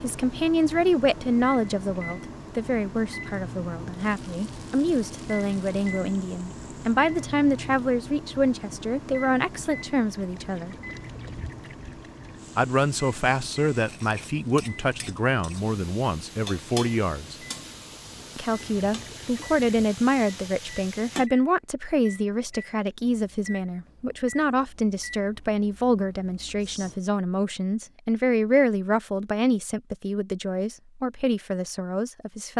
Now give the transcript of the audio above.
His companion's ready wit and knowledge of the world, the very worst part of the world, unhappily, amused the languid Anglo-Indian, and by the time the travelers reached Winchester, they were on excellent terms with each other. I'd run so fast, sir, that my feet wouldn't touch the ground more than once every 40 yards. Calcutta, who courted and admired the rich banker, had been wont to praise the aristocratic ease of his manner, which was not often disturbed by any vulgar demonstration of his own emotions, and very rarely ruffled by any sympathy with the joys, or pity for the sorrows, of his fellow